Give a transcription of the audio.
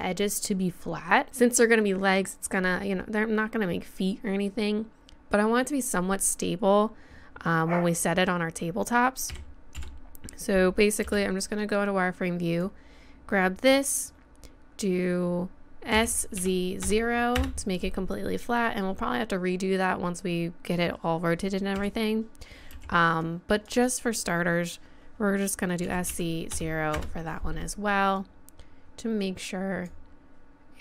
edges to be flat. Since they're going to be legs, it's going to, you know, they're not going to make feet or anything, but I want it to be somewhat stable when we set it on our tabletops. So basically, I'm just going to go to wireframe view, grab this, do SZ0 to make it completely flat, and we'll probably have to redo that once we get it all rotated and everything. But just for starters, we're just going to do SC0 for that one as well to make sure